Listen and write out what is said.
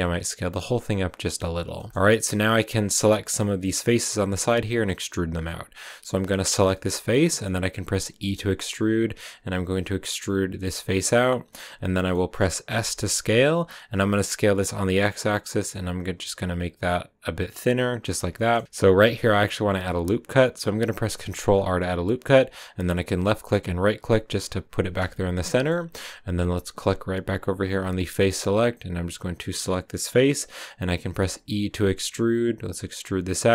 I might scale the whole thing up just a little. Alright, so now I can select some of these faces on the side here and extrude them out. So I'm going to select this face and then I can press E to extrude, and I'm going to extrude this face out, and then I will press S to scale, and I'm going to scale this on the x-axis, and I'm just going to make that a bit thinner, just like that. So right here I actually want to add a loop cut, so I'm going to press Ctrl R to add a loop cut, and then I can left click and right click just to put it back there in the center, and then let's click right back over here on the face select, and I'm just going to select this face, and I can press E to extrude. Let's extrude this out.